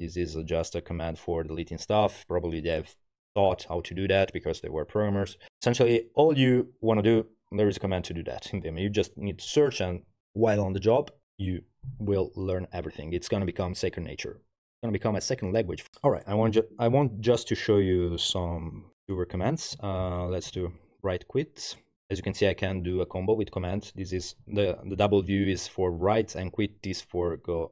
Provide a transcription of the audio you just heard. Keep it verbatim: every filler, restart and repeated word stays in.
This is just a command for deleting stuff. Probably they've thought how to do that because they were programmers. Essentially, all you want to do, there is a command to do that in Vim. You just need to search, and while on the job, you will learn everything. It's going to become second nature. It's going to become a second language. All right, I want, ju I want just to show you some doer commands. Uh, let's do write quit. As you can see, I can do a combo with command. This is the, the double view is for write and quit is for go